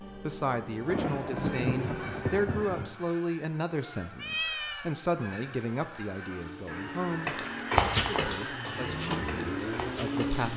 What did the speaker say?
Beside the original disdain, there grew up slowly another sentiment, and suddenly giving up the idea of going home, as cheap meat, of the path